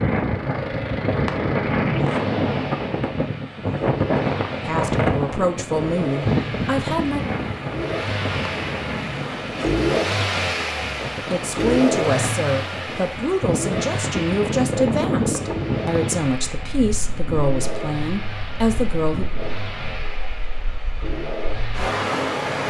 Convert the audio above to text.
Cast will approach full moon. I've had my... Explain to us, sir, the brutal suggestion you have just advanced. I heard so much the piece the girl was playing as the girl who...